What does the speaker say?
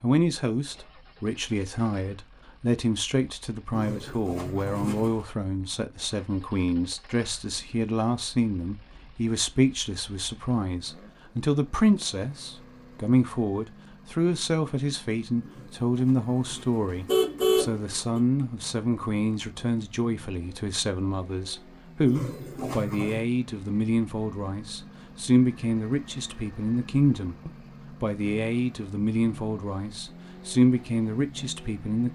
and when his host, richly attired, led him straight to the private hall where on royal thrones sat the 7 queens, dressed as he had last seen them, he was speechless with surprise, until the princess, coming forward, threw herself at his feet and told him the whole story. So the son of 7 queens returned joyfully to his 7 mothers, who, by the aid of the millionfold rice, soon became the richest people in the kingdom.